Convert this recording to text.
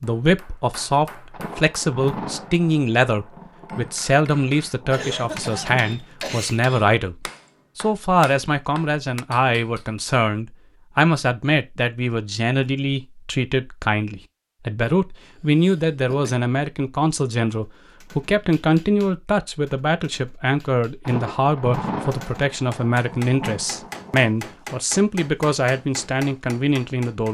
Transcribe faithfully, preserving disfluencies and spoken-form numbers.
The whip of soft, flexible, stinging leather, which seldom leaves the Turkish officer's hand, was never idle. So far as my comrades and I were concerned, I must admit that we were generally treated kindly. At Beirut, we knew that there was an American consul general who kept in continual touch with the battleship anchored in the harbor for the protection of American interests. Men, or simply because I had been standing conveniently in the doorway.